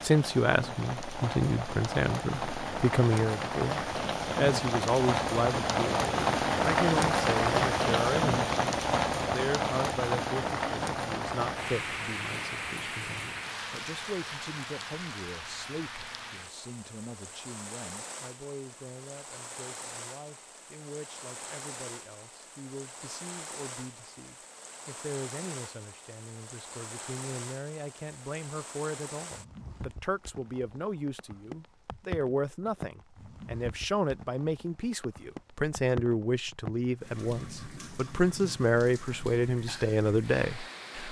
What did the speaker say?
"Since you ask me," continued Prince Andrew, becoming irritable, as he was always glad to do, "I can only say that if there are enemies, they are caused by that gift who is not fit to be my sister's companion." But just wait until you get hungry or sleep. You'll sing to another tune then. My boy is growing up and facing a life in which, like everybody else, he will deceive or be deceived. If there is any misunderstanding and discord between you and Mary, I can't blame her for it at all. The Turks will be of no use to you. They are worth nothing, and have shown it by making peace with you. Prince Andrew wished to leave at once, but Princess Mary persuaded him to stay another day.